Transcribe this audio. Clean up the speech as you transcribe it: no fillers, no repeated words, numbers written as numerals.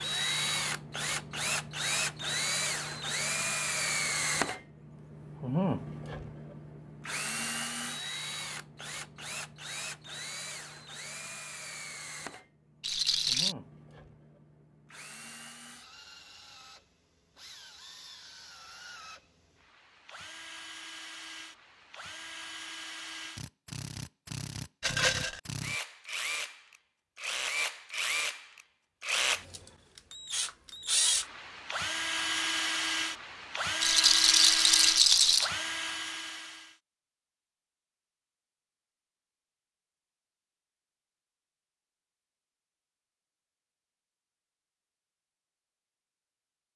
(no speech)